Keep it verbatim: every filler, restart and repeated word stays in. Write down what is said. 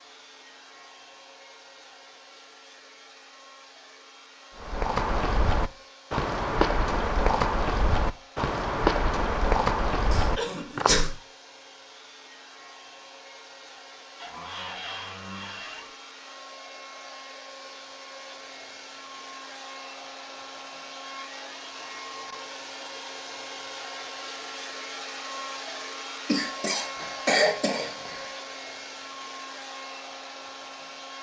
(no speech)